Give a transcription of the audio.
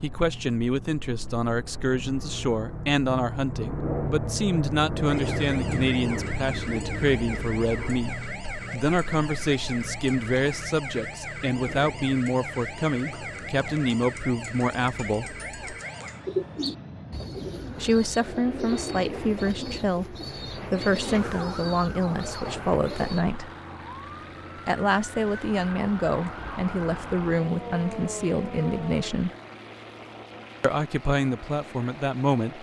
He questioned me with interest on our excursions ashore and on our hunting, but seemed not to understand the Canadian's passionate craving for red meat. Then our conversation skimmed various subjects, and without being more forthcoming, Captain Nemo proved more affable. She was suffering from a slight feverish chill, the first symptom of the long illness which followed that night. At last they let the young man go, and he left the room with unconcealed indignation. Occupying the platform at that moment,